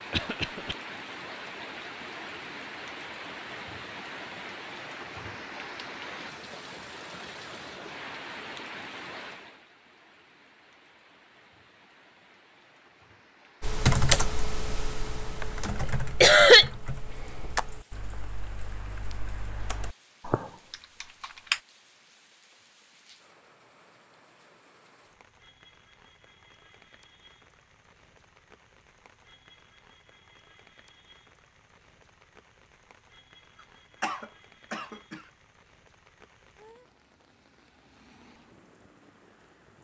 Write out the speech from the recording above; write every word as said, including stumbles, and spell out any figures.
(no speech)